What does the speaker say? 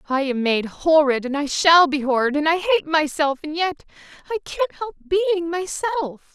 I am made horrid, and I shall be horrid, and I hate myself, and yet I can't help being myself.